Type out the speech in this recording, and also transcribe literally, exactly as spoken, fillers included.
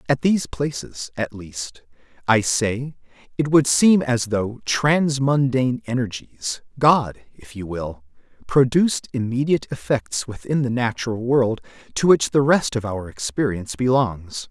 At these places, at least, I say, it would seem as though transmundane energies, God, if you will, produced immediate effects within the natural world to which the rest of our experience belongs.